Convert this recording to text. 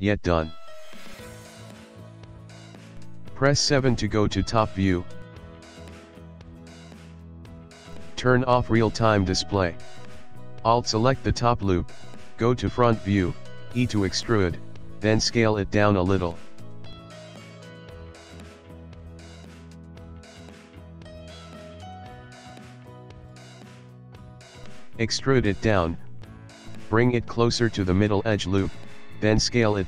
Yet done. Press 7 to go to top view. Turn off real-time display. Alt select the top loop, go to front view, E to extrude, then scale it down a little. Extrude it down, bring it closer to the middle edge loop, then scale it